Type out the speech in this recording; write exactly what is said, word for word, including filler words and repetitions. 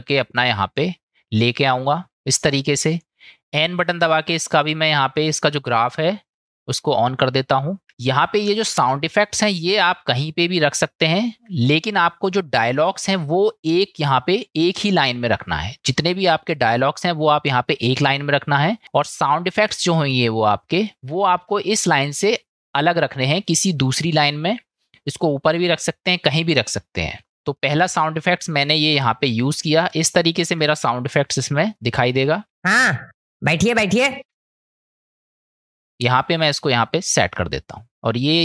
के अपना यहाँ पे लेके आऊँगा इस तरीके से। एन बटन दबा के इसका भी मैं यहाँ पे इसका जो ग्राफ है उसको ऑन कर देता हूँ। यहाँ पे ये जो साउंड इफेक्ट्स हैं ये आप कहीं पे भी रख सकते हैं, लेकिन आपको जो डायलॉग्स हैं वो एक यहाँ पे एक ही लाइन में रखना है। जितने भी आपके डायलॉग्स हैं वो आप यहाँ पे एक लाइन में रखना है, और साउंड इफेक्ट्स जो होंगे वो आपके वो आपको इस लाइन से अलग रखने हैं किसी दूसरी लाइन में। इसको ऊपर भी रख सकते हैं, कहीं भी रख सकते हैं। तो पहला साउंड इफेक्ट्स मैंने ये यहाँ पे यूज किया, इस तरीके से मेरा साउंड इफेक्ट्स इसमें दिखाई देगा। हाँ बैठिए बैठिए। यहाँ पे मैं इसको यहाँ पे सेट कर देता हूँ और ये